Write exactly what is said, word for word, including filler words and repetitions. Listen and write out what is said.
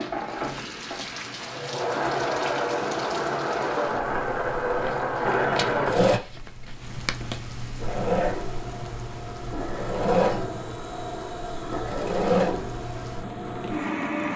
(no speech)